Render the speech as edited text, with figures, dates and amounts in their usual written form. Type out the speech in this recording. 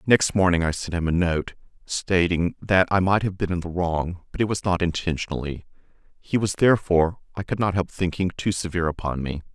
Next morning, I sent him a note stating that I might have been in the wrong, but it was not intentionally. He was therefore, I could not help thinking, too severe upon me.